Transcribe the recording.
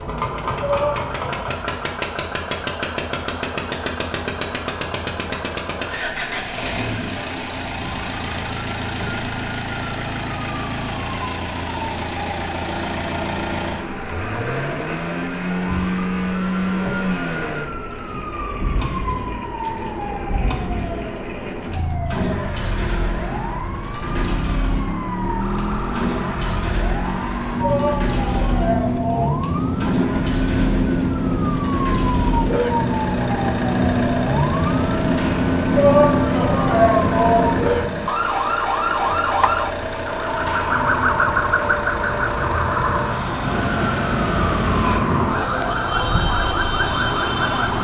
(no speech)